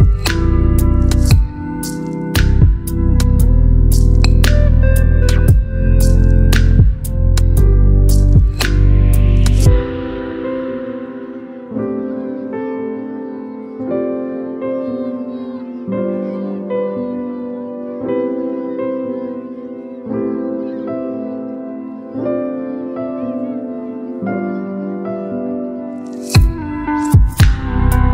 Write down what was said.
(no speech)